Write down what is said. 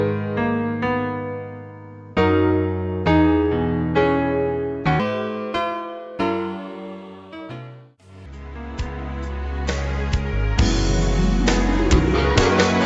(no speech)